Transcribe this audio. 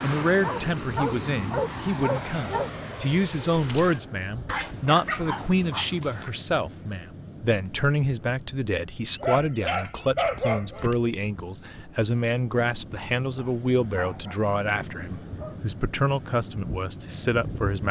In the rare temper he was in, he wouldn't come. To use his own words, ma'am, not for the Queen of Sheba herself, ma'am." Then, turning his back to the dead, he squatted down and clutched Clune's burly ankles as a man grasps the handles of a wheelbarrow to draw it after him, whose paternal custom it was to sit up for his master.